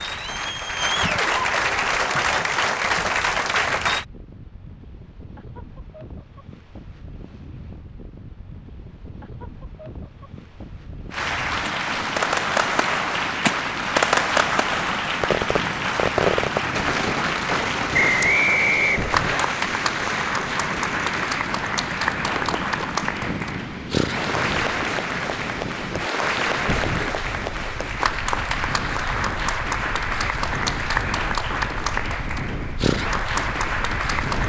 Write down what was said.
(no speech)